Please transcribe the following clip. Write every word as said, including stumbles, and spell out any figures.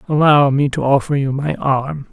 Allow me to offer you my arm.